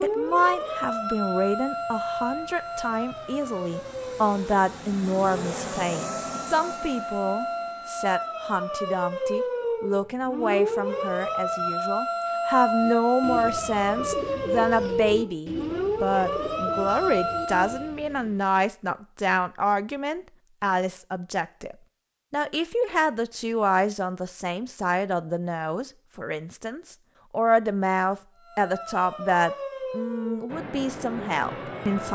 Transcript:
It might have been written 100 times easily on that enormous page. "Some people," said Humpty Dumpty, looking away from her as usual, "have no more sense than a baby." "But glory doesn't mean a nice knock-down argument," Alice objected. "Now if you had the two eyes on the same side of the nose, for instance, or the mouth at the top, that would be some help."